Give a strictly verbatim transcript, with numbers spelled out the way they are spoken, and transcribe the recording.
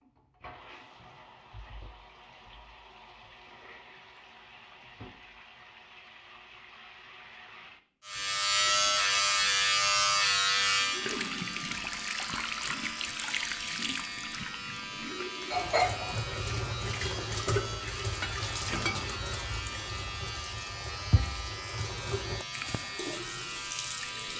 (no speech)